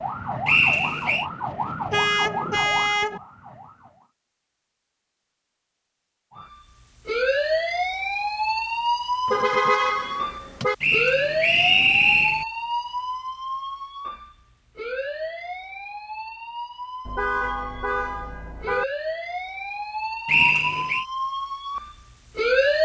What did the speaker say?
(no speech)